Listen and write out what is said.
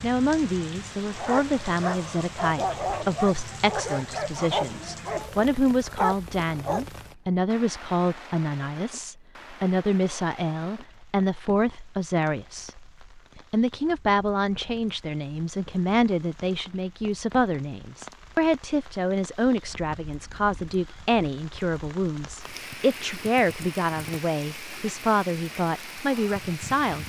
Now among these there were 4 of the family of Zedekiah, of most excellent dispositions, one of whom was called Daniel, another was called Ananias, another Misael, and the 4th Azarias. And the king of Babylon changed their names and commanded that they should make use of other names. Nor had Tifto in his own extravagance caused the duke any incurable wounds. If Tregear could be got out of the way, his father, he thought, might be reconciled